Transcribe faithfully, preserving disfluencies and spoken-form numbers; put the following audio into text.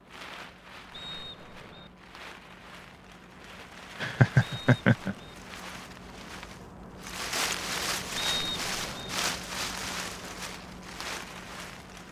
(no speech)